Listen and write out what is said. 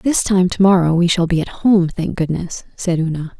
"This time tomorrow we shall be at home, thank goodness," said Oona.